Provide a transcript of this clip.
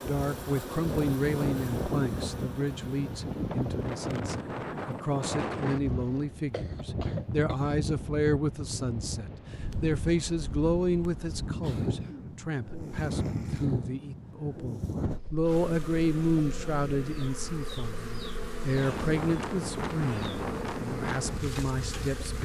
Dark with crumbling railing and planks, the bridge leads into the sunset. Across it, many lonely figures, their eyes aflare with the sunset, their faces glowing with its colors, tramp passing through the opal, lo, a gray moon shrouded in sea foam, air pregnant with spring, the rasp of my steps